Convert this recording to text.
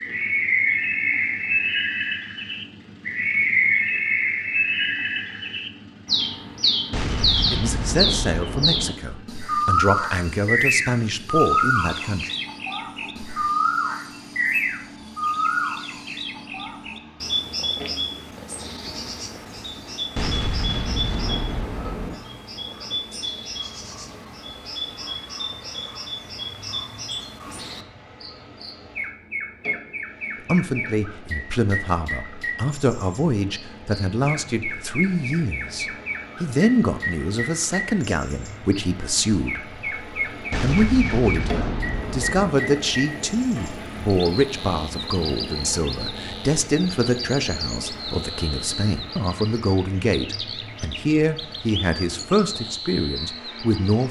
Then sailed for Mexico and dropped anchor at a Spanish port in that country. Triumphantly in Plymouth Harbour, after a voyage that had lasted 3 years. He then got news of a second galleon, which he pursued, and when he boarded her, discovered that she too bore rich bars of gold and silver, destined for the treasure house of the King of Spain, far from the Golden Gate, and here he had his first experience with North